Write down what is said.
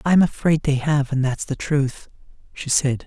"I'm afraid they have, and that's the truth," she said.